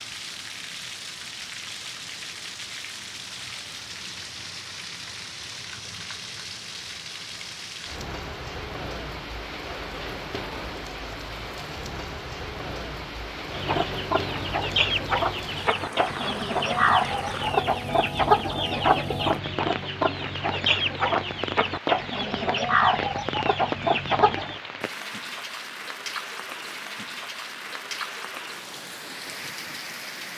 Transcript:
(no speech)